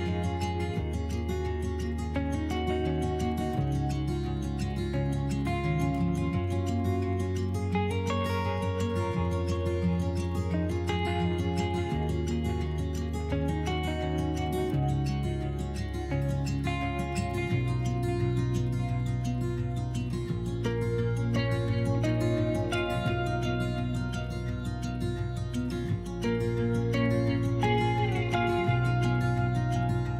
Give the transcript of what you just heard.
(no speech)